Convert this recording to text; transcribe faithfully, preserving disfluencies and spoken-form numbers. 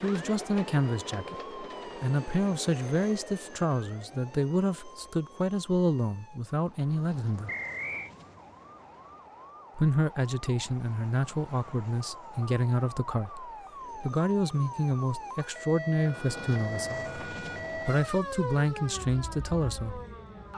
He was dressed in a canvas jacket, and a pair of such very stiff trousers that they would have stood quite as well alone, without any legs in them. In her agitation and her natural awkwardness in getting out of the cart, Lucario was making a most extraordinary festoon of herself, but I felt too blank and strange to tell her so.